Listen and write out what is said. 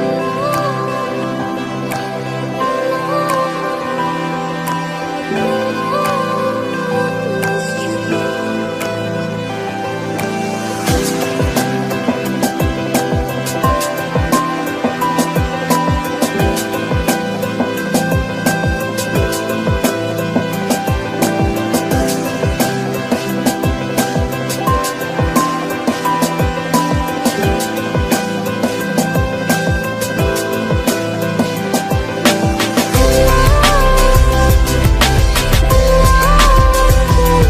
(no speech)